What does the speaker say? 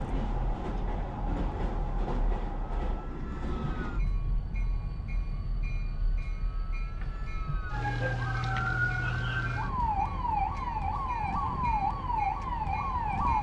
(no speech)